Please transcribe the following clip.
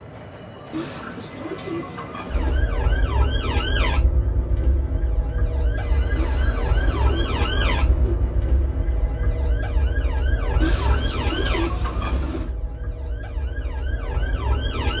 (no speech)